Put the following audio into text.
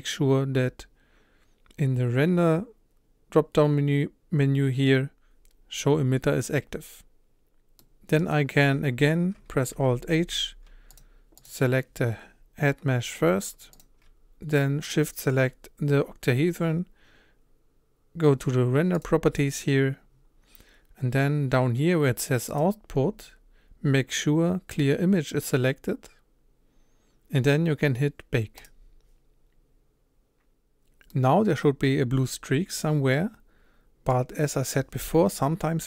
Make sure that in the render drop-down menu here, show emitter is active. Then I can again press Alt-H, select the head mesh first, then shift select the octahedron, go to the render properties here, and then down here where it says output, make sure clear image is selected, and then you can hit bake. Now there should be a blue streak somewhere, but as I said before, sometimes